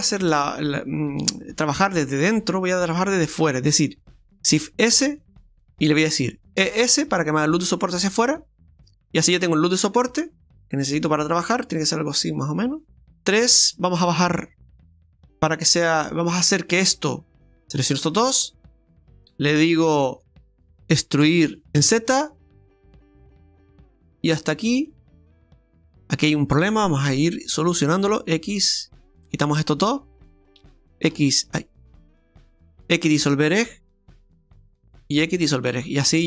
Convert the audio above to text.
hacer trabajar desde dentro, voy a trabajar desde fuera. Es decir, Shift S y le voy a decir ES para que me haga luz de soporte hacia afuera. Y así ya tengo el luz de soporte que necesito para trabajar. Tiene que ser algo así más o menos. 3, vamos a bajar para que sea, vamos a hacer que esto, selecciono estos dos, le digo extruir en Z y hasta aquí. Aquí hay un problema, vamos a ir solucionándolo. X, quitamos esto todo. X disolver egg y X disolver egg. Y así